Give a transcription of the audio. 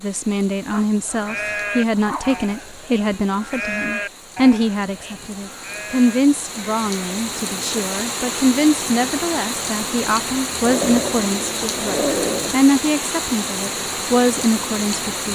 this mandate on himself. He had not taken it. It had been offered to him, and he had accepted it. Convinced wrongly, to be sure, but convinced nevertheless that the offer was in accordance with right, and that the acceptance of it was in accordance with